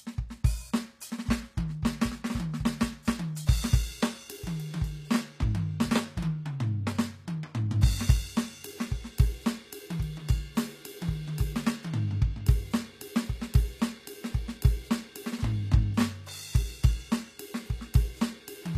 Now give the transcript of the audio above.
(no speech)